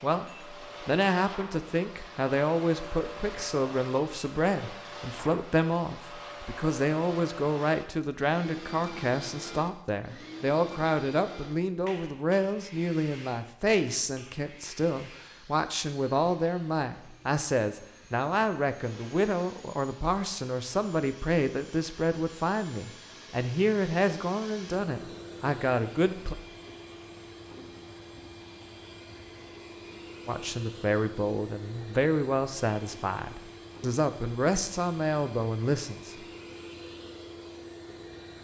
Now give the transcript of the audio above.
Well, then I happened to think how they always put quicksilver in loaves of bread and float them off, because they always go right to the drownded carcass and stop there. They all crowded up and leaned over the rails nearly in my face and kept still, watching with all their might. I says, now I reckon the widow or the parson or somebody prayed that this bread would find me, and here it has gone and done it. I got a good watching the very bold and very well satisfied. Is up and rests on my elbow and listens.